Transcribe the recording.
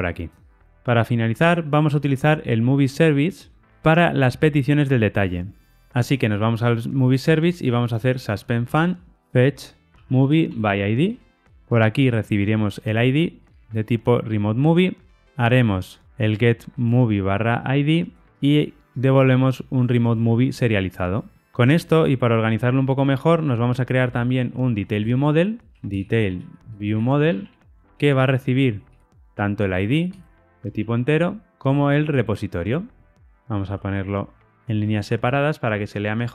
por aquí. Para finalizar, vamos a utilizar el Movie Service para las peticiones del detalle. Así que nos vamos al Movie Service y vamos a hacer suspend fan fetch movie by ID. Por aquí recibiremos el ID de tipo remote movie. Haremos el get movie /ID y devolvemos un remote movie serializado. Con esto, y para organizarlo un poco mejor, nos vamos a crear también un detail view model, que va a recibir tanto el ID de tipo entero como el repositorio. Vamos a ponerlo en líneas separadas para que se lea mejor.